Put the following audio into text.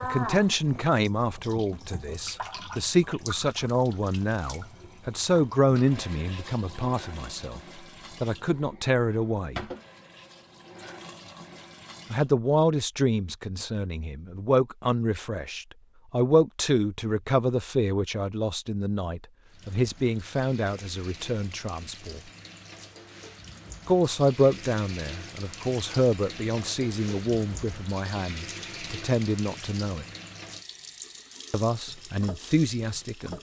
Contention came, after all, to this. The secret was such an old one now, had so grown into me and become a part of myself, that I could not tear it away. I had the wildest dreams concerning him, and woke unrefreshed. I woke too to recover the fear which I had lost in the night of his being found out as a returned transport. Of course I broke down there, and of course Herbert, beyond seizing the warm grip of my hand, pretended not to know it. Of us, an enthusiastic and